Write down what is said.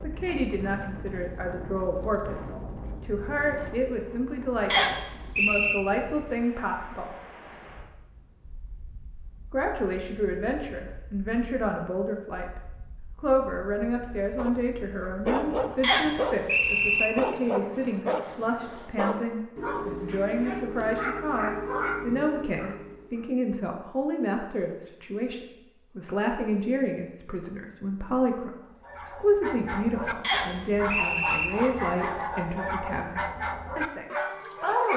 But Katy did not consider it either droll or pitiful. To her it was simply delightful, the most delightful thing possible. Gradually she grew adventurous, and ventured on a bolder flight. Clover, running upstairs one day to her own room, stood to her spit at the sight of Katy sitting there, flushed, panting, and enjoying the surprise she caused. The Gnome King, thinking himself wholly master of the situation, was laughing and jeering at his prisoners, when Polychrome, exquisitely beautiful and dancing like a ray of light, entered the cavern. "Oh!